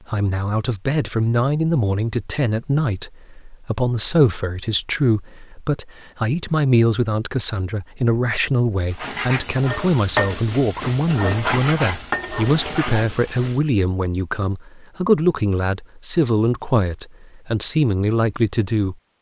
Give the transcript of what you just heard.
I'm now out of bed from 9 in the morning to 10 at night. Upon the sofa, it is true, but I eat my meals with Aunt Cassandra in a rational way, and can employ myself and walk from one room to another. You must prepare for a William when you come, a good-looking lad, civil and quiet, and seemingly likely to do.